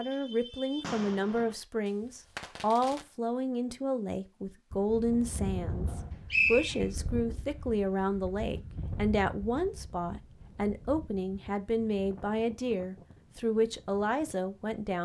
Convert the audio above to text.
Water rippling from a number of springs, all flowing into a lake with golden sands. Bushes grew thickly around the lake, and at one spot an opening had been made by a deer, through which Eliza went down